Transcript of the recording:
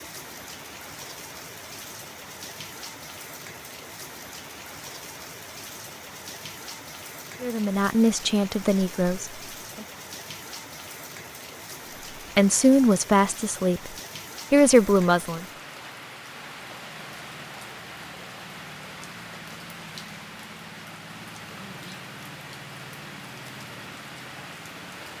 Hear the monotonous chant of the negroes, and soon was fast asleep. Here is your blue muslin.